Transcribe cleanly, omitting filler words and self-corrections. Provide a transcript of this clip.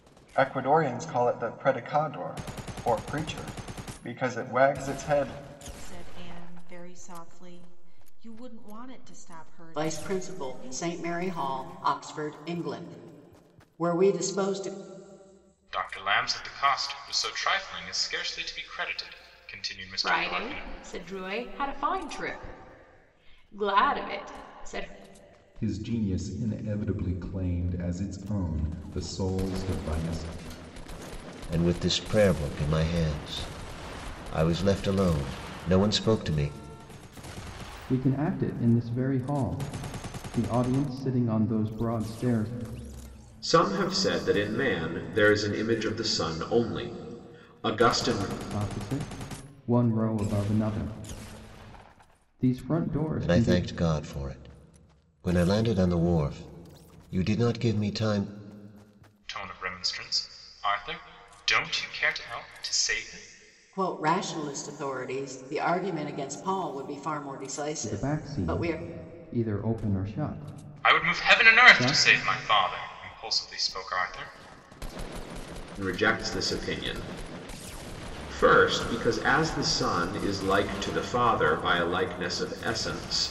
Ecuadorians call it the predicador, or preacher, because it wags its head, said Anne very softly. You wouldn't want it to stop hurting. Vice Principal, St. Mary Hall, Oxford, England. Were we disposed to... Dr. Lamb said the cost was so trifling as scarcely to be credited, continued Mr. Friday, said Drouet, had a fine trip. Glad of it, said... His genius inevitably claimed as its own the soul's defiance. And with this prayer book in my hands, I was left alone. No one spoke to me. We can act it in this very hall, the audience sitting on those broad stairs. Some have said that in man there is an image of the sun only. Augustine... Opposite, one row above another. These front doors... And I thanked God for it. When I landed on the wharf, you did not give me time... Tone of remonstrance. Arthur, don't you care to help to save him? Quote rationalist authorities, the argument against Paul would be far more decisive. The back seat, but we are... either open or shut. I would move heaven and earth to save my father, impulsively spoke Arthur. And rejects this opinion. First, because as the Son is like to the Father by a likeness of essence,